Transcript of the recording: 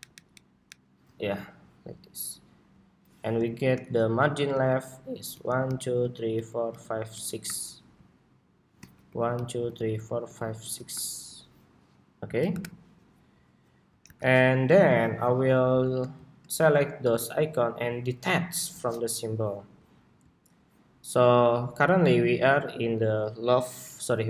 yeah, like this. And we get the margin left is 1 2 3 4 5 6 1 2 3 4 5 6. Okay, and then I will select those icons and detach from the symbol. So currently we are in the